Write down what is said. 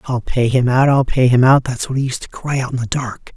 I'll pay him out, I'll pay him out. That's what he used to cry out in the dark.